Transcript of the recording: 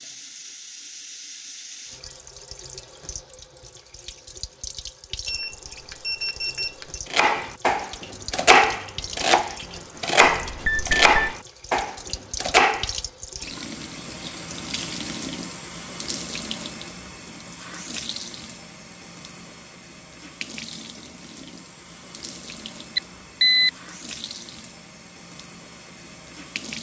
(no speech)